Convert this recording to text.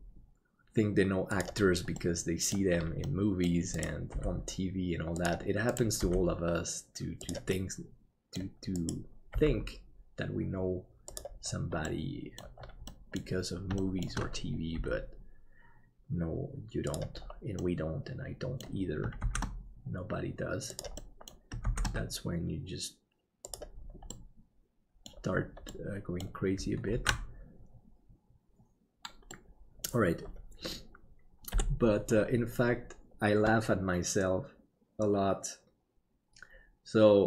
think they know actors because they see them in movies and on TV and all that. It happens to all of us to think that we know somebody because of movies or TV, but no, you don't, and we don't, and I don't either. Nobody does. That's when you just start going crazy a bit. All right, but in fact, I laugh at myself a lot. So